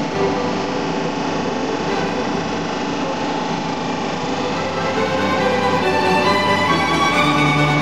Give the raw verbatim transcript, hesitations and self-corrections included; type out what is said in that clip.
(no speech)